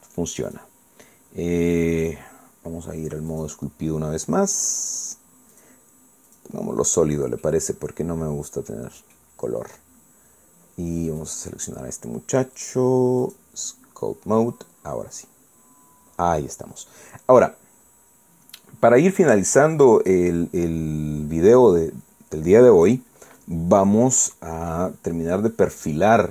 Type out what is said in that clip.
funciona. Vamos a ir al modo esculpido una vez más. Pongámoslo sólido, le parece, porque no me gusta tener color. Y vamos a seleccionar a este muchacho. Sculpt Mode. Ahora sí. Ahí estamos. Ahora, para ir finalizando el video del día de hoy, vamos a terminar de perfilar